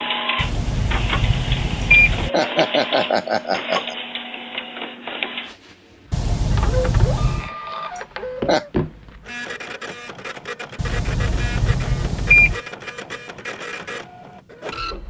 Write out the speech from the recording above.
(no speech)